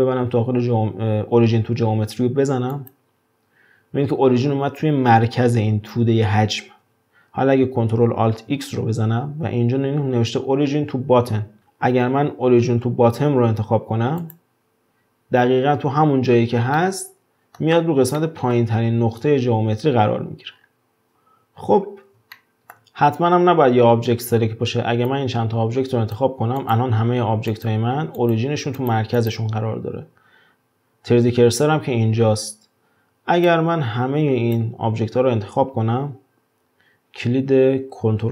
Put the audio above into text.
ببرم داخل اوریجین تو جیومتری رو بزنم. ببینید که اوریجین اومد توی مرکز این توده حجم. حالا اگه کنترل آلت ایکس رو بزنم و اینجا نوشته اوریجین تو باتن، اگر من اوریجین تو باتم رو انتخاب کنم دقیقا تو همون جایی که هست میاد رو قسمت پایین ترین نقطه جیومتری قرار میگیره. خب حتما هم نباید یه آبجکت سلکت باشه. اگه من این چند تا آبجکت رو انتخاب کنم الان همه آبجکت های من اوریجینشون تو مرکزشون قرار داره. 3D کرسر هم که اینجاست. اگر من همه این آبجکت ها رو انتخاب کنم کلید کنترل